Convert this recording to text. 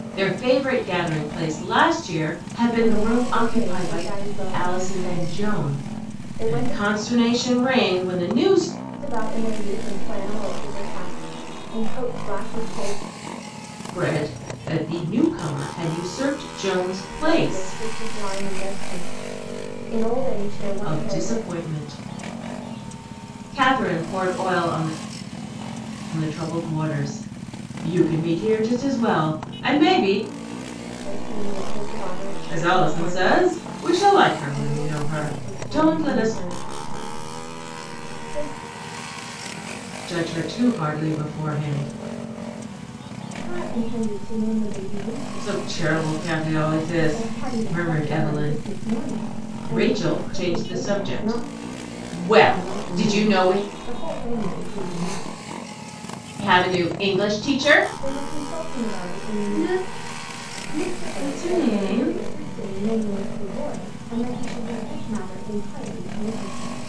Their favorite gathering place last year had been the room occupied by Allison and Joan. And consternation reigned when the news about interviews and flannel and coat glasses spread that the newcomer had usurped Joan's place. Of disappointment. Catherine poured oil on the troubled waters. You can meet here just as well, and maybe, as Allison says, we shall like her when we know her. Don't let us judge her too hardly beforehand. So charitable can't always is, murmured Evelyn. Rachel changed the subject. Well, did you know we have a new English teacher? What's her name?